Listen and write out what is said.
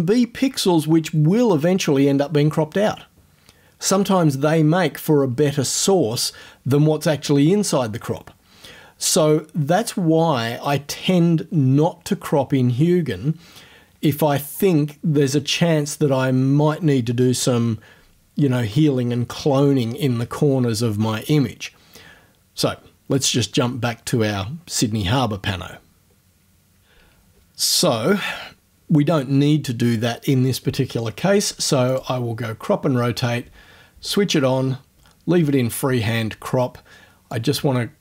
be pixels which will eventually end up being cropped out. Sometimes they make for a better source than what's actually inside the crop. So that's why I tend not to crop in Hugin if I think there's a chance that I might need to do some, healing and cloning in the corners of my image. So let's just jump back to our Sydney Harbour pano. So we don't need to do that in this particular case, so I will go crop and rotate, switch it on, leave it in freehand crop. I just want to